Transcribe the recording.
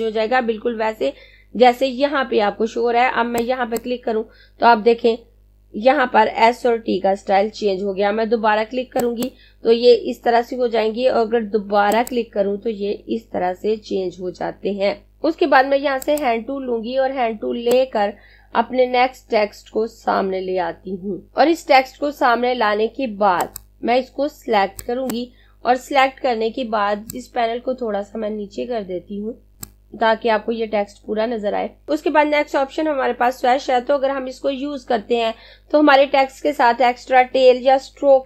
हो जाएगा बिल्कुल वैसे जैसे यहाँ पे आपको शो हो रहा है। अब मैं यहाँ पे क्लिक करूं तो आप देखें यहाँ पर S और T का स्टाइल चेंज हो गया। मैं दोबारा क्लिक करूंगी तो ये इस तरह से हो जाएंगी और अगर दोबारा क्लिक करूं तो ये इस तरह से चेंज हो जाते हैं। उसके बाद मैं यहाँ से हैंड टूल लूंगी और हैंड टूल लेकर अपने नेक्स्ट टेक्स्ट को सामने ले आती हूँ और इस टेक्स्ट को सामने लाने के बाद मैं इसको सिलेक्ट करूंगी और सिलेक्ट करने के बाद इस पैनल को थोड़ा सा मैं नीचे कर देती हूँ ताकि आपको ये टेक्स्ट पूरा नजर आए। उसके बाद नेक्स्ट ऑप्शन हमारे पास स्वैश है, तो अगर हम इसको यूज करते हैं तो हमारे टेक्स्ट के साथ एक्स्ट्रा टेल या स्ट्रोक